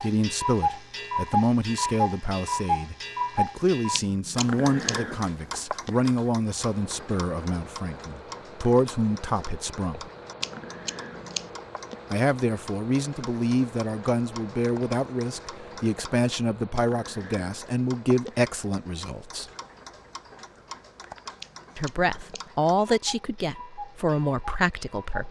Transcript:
Gideon Spilett, at the moment he scaled the palisade, had clearly seen some one of the convicts running along the southern spur of Mount Franklin, towards whom Top had sprung. I have therefore reason to believe that our guns will bear without risk the expansion of the pyroxyle gas and will give excellent results. Her breath, all that she could get for a more practical purpose.